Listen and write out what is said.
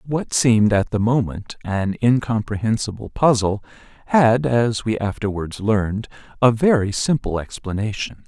What seemed at the moment an incomprehensible puzzle had, as we afterwards learned, a very simple explanation.